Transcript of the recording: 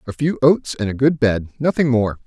A few oats and a good bed, nothing more.